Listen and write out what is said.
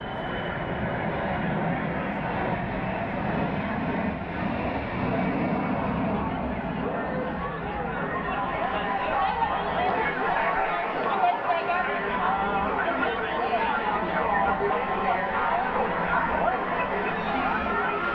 (no speech)